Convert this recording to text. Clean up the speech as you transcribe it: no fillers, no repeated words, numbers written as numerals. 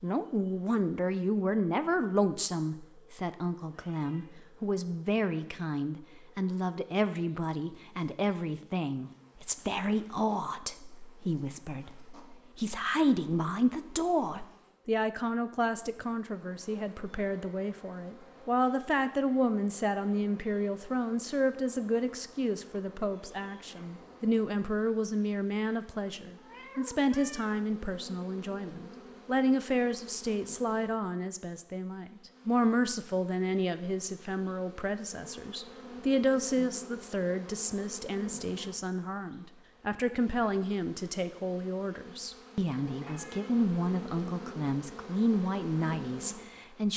"No wonder you were never lonesome," said Uncle Clem, who was very kind, and loved everybody and everything. "It's very odd," he whispered. "He's hiding behind the door." The iconoclastic controversy had prepared the way for it, while the fact that a woman sat on the imperial throne served as a good excuse for the Pope's action. The new emperor was a mere man of pleasure, and spent his time in personal enjoyment, letting affairs of state slide on as best they might. More merciful than any of his ephemeral predecessors, Theodosius III dismissed Anastasius unharmed, after compelling him to take holy orders. Andy was given one of Uncle Clem's clean white nighties, and